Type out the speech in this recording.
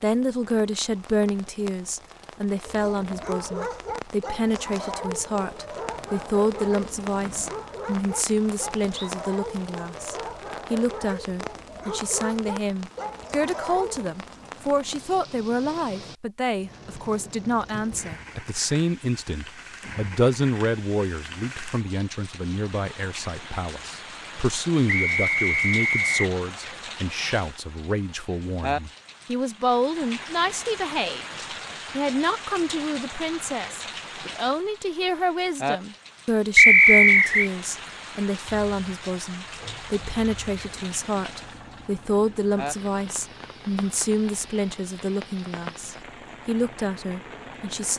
Then little Gerda shed burning tears, and they fell on his bosom. They penetrated to his heart. They thawed the lumps of ice and consumed the splinters of the looking-glass. He looked at her, and she sang the hymn. Gerda called to them, for she thought they were alive, but they, of course, did not answer. At the same instant, a dozen red warriors leaped from the entrance of a nearby airside palace, pursuing the abductor with naked swords and shouts of rageful warning. He was bold and nicely behaved. He had not come to woo the princess, but only to hear her wisdom. Gerda shed burning tears, and they fell on his bosom. They penetrated to his heart. They thawed the lumps of ice and consumed the splinters of the looking-glass. He looked at her, and she